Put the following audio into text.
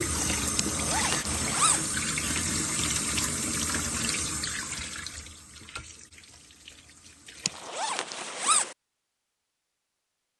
(no speech)